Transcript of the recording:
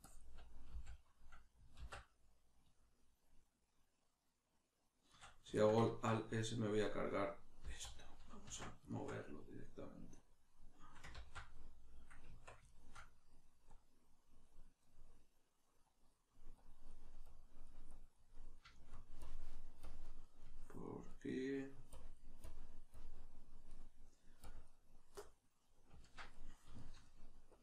Si hago Alt S me voy a cargar esto. Vamos a moverlo directamente. Porque